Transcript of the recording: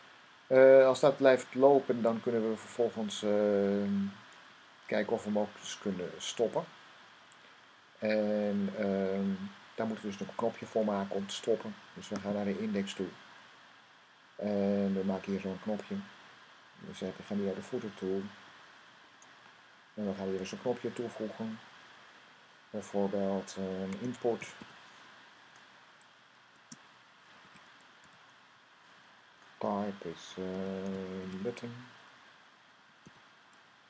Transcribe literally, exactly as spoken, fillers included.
Uh, als dat blijft lopen, dan kunnen we vervolgens uh, kijken of we mogelijk kunnen stoppen. En uh, daar moeten we dus nog een knopje voor maken om te stoppen. Dus we gaan naar de index toe. En we maken hier zo'n knopje. Dus we gaan hier naar de footer toe. En we gaan hier dus een knopje toevoegen. Bijvoorbeeld een uh, import. Type is uh, button.